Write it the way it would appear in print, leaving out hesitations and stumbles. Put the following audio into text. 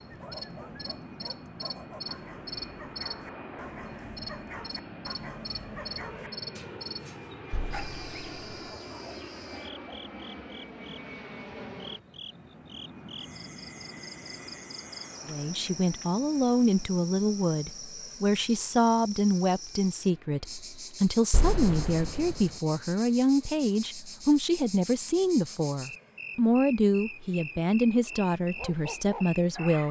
One day she went all alone into a little wood, where she sobbed and wept in secret, until suddenly there appeared before her a young page whom she had never seen before. Without more ado he abandoned his daughter to her stepmother's will.